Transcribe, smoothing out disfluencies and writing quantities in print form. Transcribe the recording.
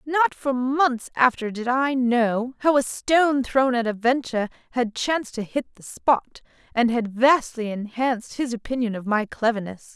Not for months after did I know how a stone thrown at a venture had chanced to hit the spot, and had vastly enhanced his opinion of my cleverness.